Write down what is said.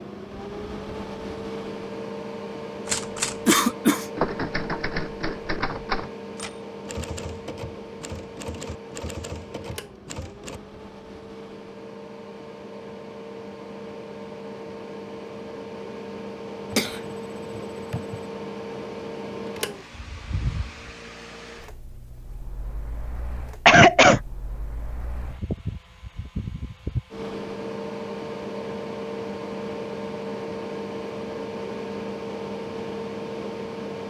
(no speech)